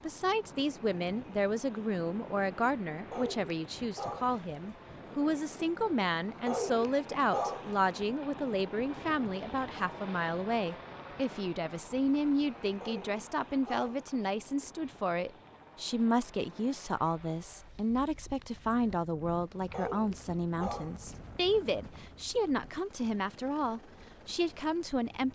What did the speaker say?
Besides these women, there was a groom or a gardener, whichever you choose to call him, who was a single man, and so lived out, lodging with a labouring family about half a mile away. If you'd ever seen him, you'd think he'd dressed up in velvet and nice and stood for it. She must get used to all this, and not expect to find all the world like her own sunny mountains. David! She had not come to him after all. She had come to an empty